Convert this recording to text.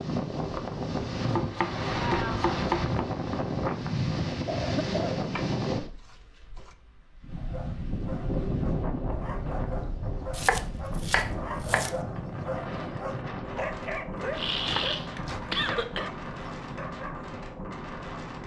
(no speech)